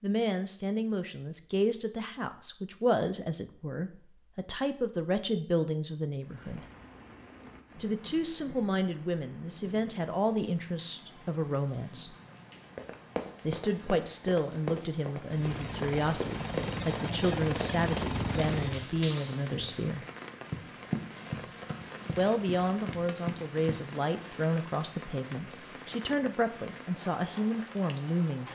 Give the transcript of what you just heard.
The man, standing motionless, gazed at the house, which was, as it were, a type of the wretched buildings of the neighborhood. To the two simple-minded women, this event had all the interest of a romance. They stood quite still and looked at him with uneasy curiosity, like the children of savages examining a being of another sphere. Well beyond the horizontal rays of light thrown across the pavement, she turned abruptly and saw a human form looming